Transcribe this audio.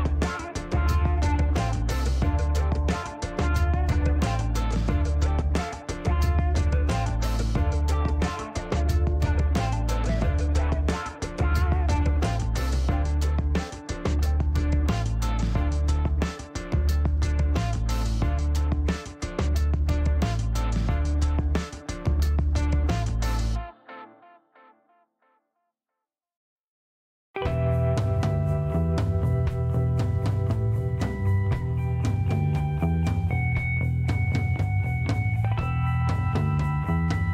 (no speech)